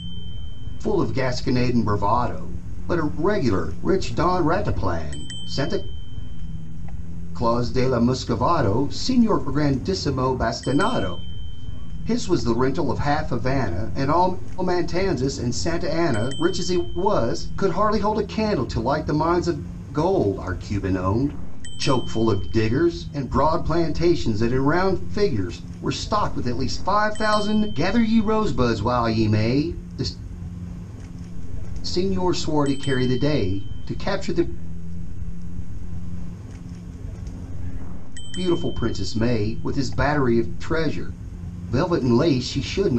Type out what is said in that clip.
Full of gasconade and bravado, but a regular rich Don Rataplan, Santa Claus de la Muscovado, Signor Grandissimo Bastinado. His was the rental of half Havana, and all Matanzas and Santa Ana, rich as he was, could hardly hold a candle to light the mines of gold our Cuban owned, choke full of diggers and broad plantations that in round figures were stocked with at least 5,000 gather ye rosebuds while ye may. The Signor swore to carry the day to capture the beautiful Princess May with his battery of treasure. Velvet and lace she should